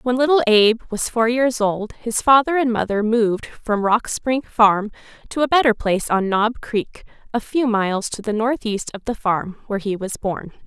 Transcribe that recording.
When little Abe was 4 years old, his father and mother moved from Rock Spring Farm to a better place on Knob Creek, a few miles to the northeast of the farm where he was born.